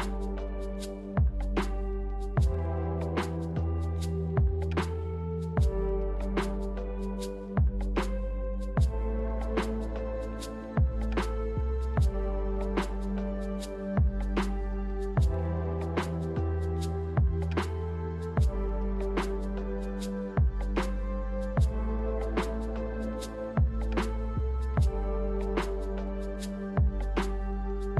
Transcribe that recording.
(no speech)